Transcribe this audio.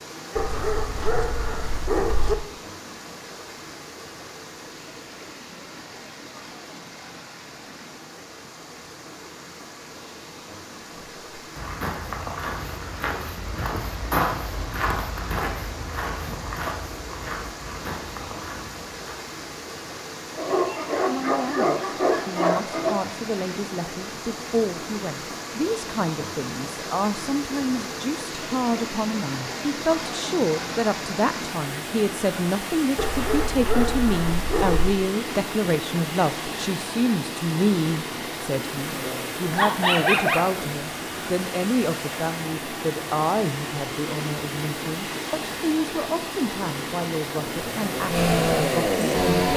The lady's letter before he went. These kind of things are sometimes juiced hard upon a man. He felt assured that up to that time he had said nothing which could be taken to mean a real declaration of love. "She seems to me," said he, "to have more wit about her than any of the family that I have had the honour of meeting." But things were oftentimes by Lord Rufford and Ashton forgotten.